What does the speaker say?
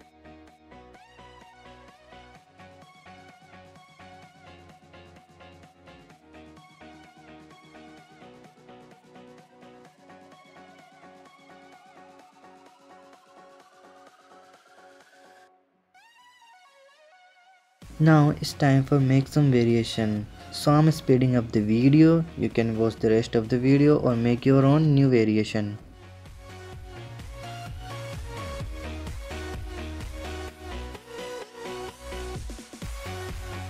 Now it's time for make some variation. So I'm speeding up the video. You can watch the rest of the video or make your own new variation.